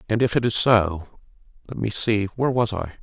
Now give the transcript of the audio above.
And if it is so, let me see, where was I?